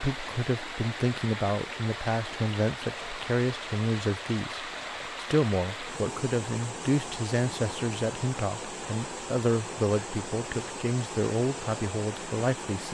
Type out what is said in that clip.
Who could have been thinking about in the past to invent such precarious changes as these? Still more, what could have induced his ancestors at Hintock and other village people to exchange their old copyholds for life leases?